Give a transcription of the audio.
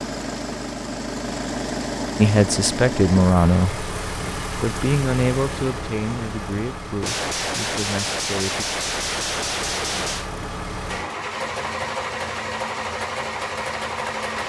He had suspected Morano, but being unable to obtain a degree of proof which was necessary